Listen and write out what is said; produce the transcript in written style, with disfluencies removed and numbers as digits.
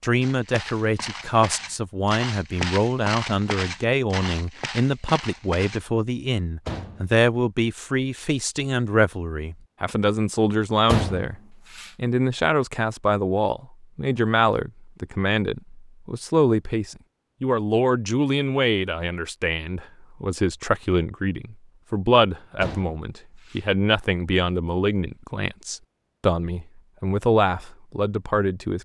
streamer-decorated casks of wine had been rolled out under a gay awning in the public way before the inn, and there will be free feasting and revelry. 6 soldiers lounge there, and in the shadows cast by the wall, Major Mallard, the commandant, was slowly pacing. "You are Lord Julian Wade, I understand," was his truculent greeting. For Blood, at the moment, he had nothing beyond a malignant glance on me, and with a laugh, Blood departed to his